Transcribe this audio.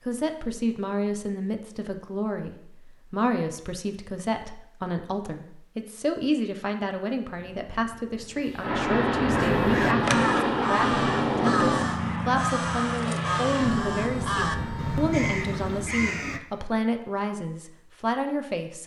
Cosette perceived Marius in the midst of a glory. Marius perceived Cosette on an altar. It's so easy to find out a wedding party that passed through the street on a Shrove Tuesday a week after wrath, tempest, claps of thunder, flowing to the very ceiling. A woman enters on the scene. A planet rises, flat on your face,